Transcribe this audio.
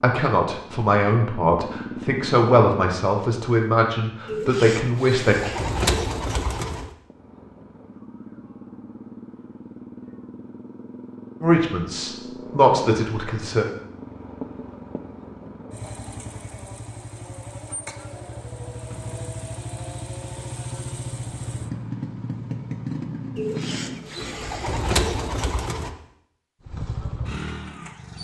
I cannot, for my own part, think so well of myself as to imagine that they can wish their... encouragements, not that it would concern...